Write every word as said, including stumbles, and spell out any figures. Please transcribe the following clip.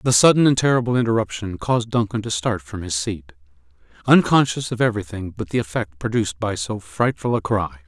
The sudden and terrible interruption caused Duncan to start from his seat, unconscious of everything but the effect produced by so frightful a cry.